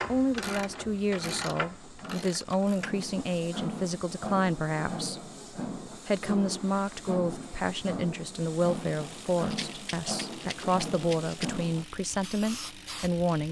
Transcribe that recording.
Only with the last 2 years or so, with his own increasing age and physical decline perhaps, had come this marked growth of passionate interest in the welfare of the forest, that crossed the border between presentiment and warning.